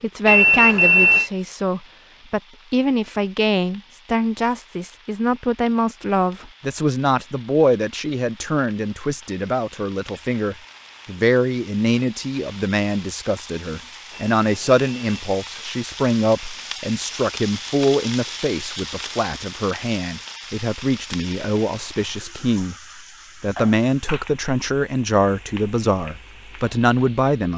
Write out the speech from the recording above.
It's very kind of you to say so, but even if I gain, stern justice is not what I most love. This was not the boy that she had turned and twisted about her little finger. The very inanity of the man disgusted her, and on a sudden impulse she sprang up and struck him full in the face with the flat of her hand. It hath reached me, O auspicious king, that the man took the trencher and jar to the bazaar, but none would buy them